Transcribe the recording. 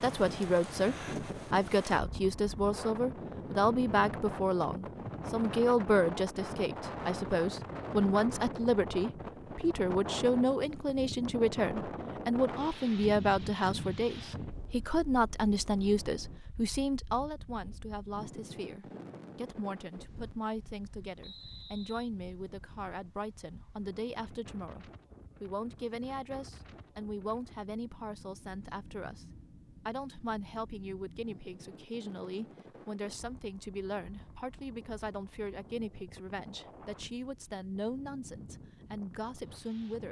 That's what he wrote, sir. I've got out, Eustace Borlsover, but I'll be back before long. Some Gale bird just escaped, I suppose. When once at liberty, Peter would show no inclination to return, and would often be about the house for days. He could not understand Eustace, who seemed all at once to have lost his fear. Get Morton to put my things together, and join me with the car at Brighton on the day after tomorrow. We won't give any address, and we won't have any parcels sent after us. I don't mind helping you with guinea pigs occasionally when there's something to be learned, partly because I don't fear a guinea pig's revenge, that she would stand no nonsense and gossip soon with her.